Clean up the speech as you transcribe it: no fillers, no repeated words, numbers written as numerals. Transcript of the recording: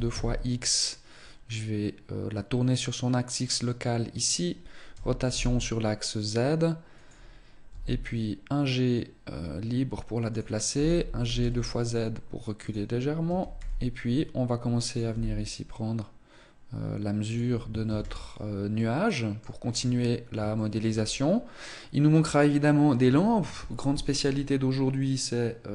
2 fois X, je vais la tourner sur son axe X local ici, rotation sur l'axe Z, et puis un G libre pour la déplacer, un G 2 fois Z pour reculer légèrement, et puis on va commencer à venir ici prendre la mesure de notre nuage pour continuer la modélisation. Il nous manquera évidemment des lampes. Grande spécialité d'aujourd'hui, c'est